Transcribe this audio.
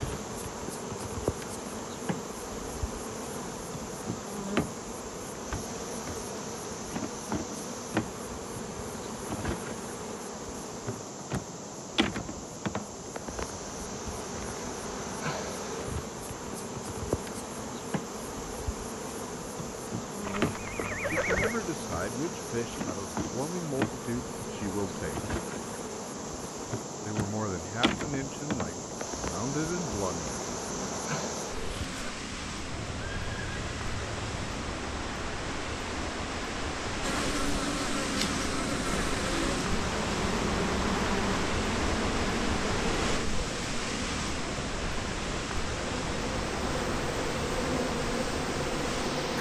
Which fish out of the swarming multitude she will take. They were more than half an inch in length, rounded and blunt.